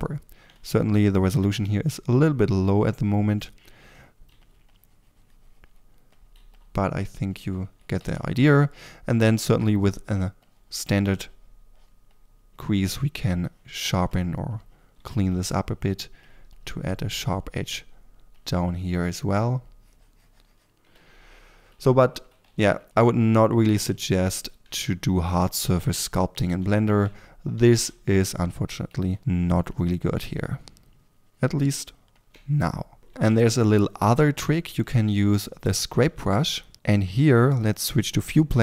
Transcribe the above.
Explorer. Certainly the resolution here is a little bit low at the moment, but I think you get the idea. And then certainly with a standard crease we can sharpen or clean this up a bit to add a sharp edge down here as well. So, but yeah, I would not really suggest to do hard surface sculpting in Blender. This is unfortunately not really good here, at least now. And there's a little other trick. You can use the scrape brush, and here let's switch to view plane.